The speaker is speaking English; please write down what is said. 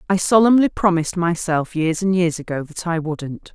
I solemnly promised myself years and years ago that I wouldn't.